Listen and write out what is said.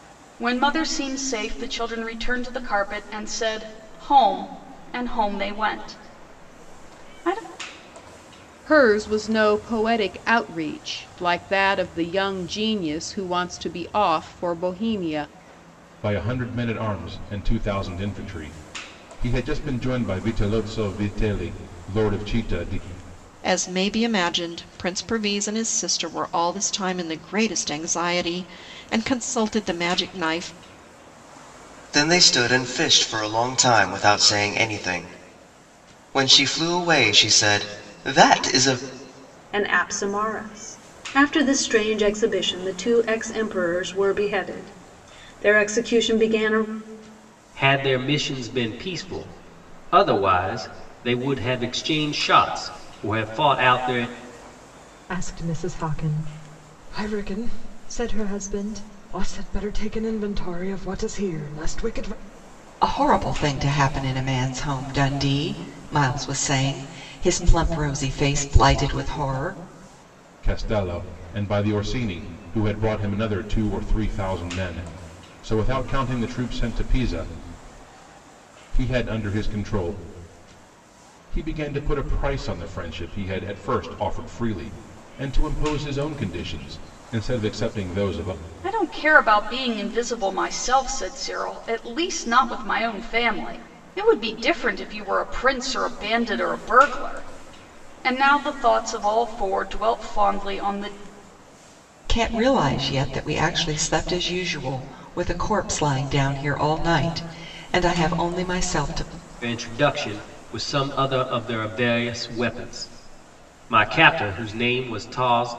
When Mother seemed safe, the children returned to the carpet and said, "Home," and home they went. Hers was no poetic outreach, like that of the young genius who wants to be off for Bohemia. By 100 men-at-arms and 2,000 infantry. He had just been joined by Vitellozzo Vitelli, Lord of Città di... As may be imagined, Prince Perviz and his sister were all this time in the greatest anxiety, and consulted the magic knife. Then they stood and fished for a long time without saying anything. When she flew away, she said, "That is an Apsimaras." After this strange exhibition, the 2 ex-emperors were beheaded. Their execution began had their missions been peaceful. Otherwise, they would have exchanged shots or have fought out their... asked Mrs. Hockin. "I reckon," said her husband, "us had better take an inventory of what is here, lest wicked..." "A horrible thing to happen in a man's home, Dundee," Miles was saying, his plump rosy face blighted with horror. Castello, and by the Orsini, who had brought him another 2,000 or 3,000 men. So without counting the troops sent to Pisa, he had under his control. He began to put a price on the friendship he had at first offered freely, and to impose his own conditions, instead of accepting those of others. "I don't care about being invisible myself," said Cyril, "at least not with my own family. It would be different if you were a prince or a bandit or a burglar." And now the thoughts of all 4 dwelt fondly on the... "Can't realize yet that we actually slept as usual, with a corpse lying down here all night, and I have only myself to..." Introduction with some other of their various weapons. My captor, whose name was Taz